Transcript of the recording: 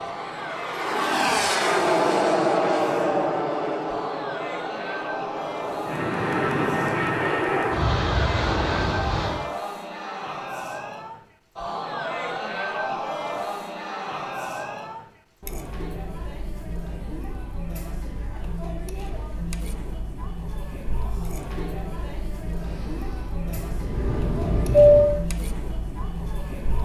(no speech)